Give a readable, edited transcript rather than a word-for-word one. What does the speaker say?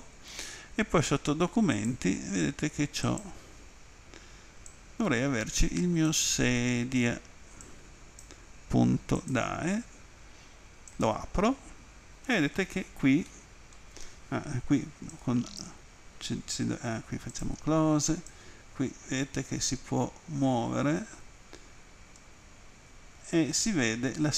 e poi sotto documenti vedete che dovrei averci il mio sedia.dae, lo apro e vedete che qui qui facciamo close, qui vedete che si può muovere e si vede la